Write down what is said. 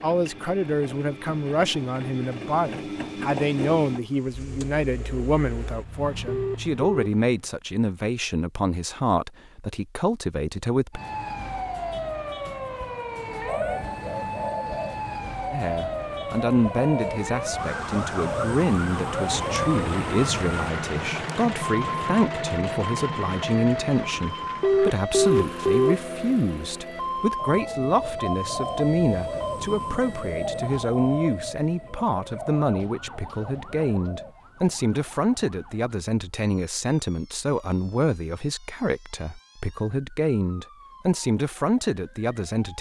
all his creditors would have come rushing on him in a body, had they known that he was united to a woman without fortune. She had already made such innovation upon his heart that he cultivated her with hair, and unbended his aspect into a grin that was truly Israelitish. Godfrey thanked him for his obliging intention, but absolutely refused, with great loftiness of demeanour, to appropriate to his own use any part of the money which Pickle had gained, and seemed affronted at the other's entertaining a sentiment so unworthy of his character. Pickle had gained, and seemed affronted at the other's entertaining